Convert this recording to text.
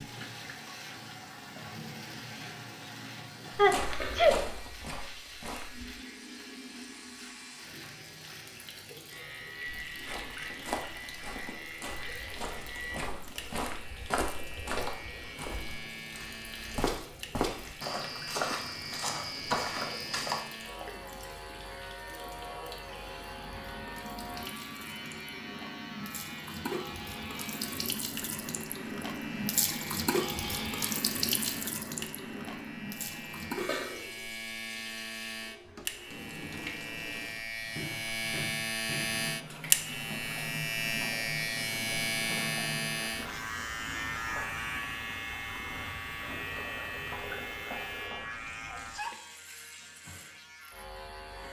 (no speech)